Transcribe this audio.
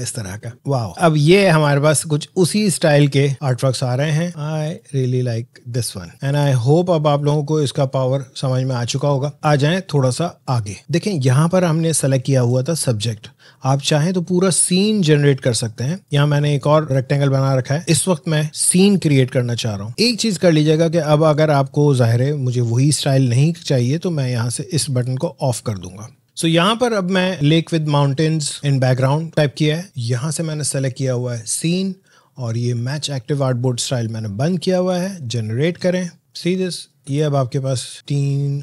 इस तरह का। वाओ, अब ये हमारे पास कुछ उसी स्टाइल के आर्टवर्क्स आ रहे हैं। I really like this one and I hope अब आप लोगों को इसका पावर समझ में आ चुका होगा। आ जाएं थोड़ा सा आगे। देखें यहाँ पर हमने सेलेक्ट किया हुआ था सब्जेक्ट। आप चाहें तो पूरा सीन जनरेट कर सकते हैं। यहाँ मैंने एक और रेक्टेंगल बना रखा है। इस वक्त मैं सीन क्रिएट करना चाह रहा हूँ। एक चीज कर लीजिएगा कि अब अगर आपको जाहिर है मुझे वही स्टाइल नहीं चाहिए तो मैं यहाँ से इस बटन को ऑफ कर दूंगा। सो यहाँ पर अब मैं lake with mountains in background type किया है। यहाँ से मैंने सेलेक्ट किया हुआ है सीन और ये मैच एक्टिव आर्टबोर्ड स्टाइल मैंने बंद किया हुआ है। जनरेट करें, सी दिस, ये अब आपके पास 3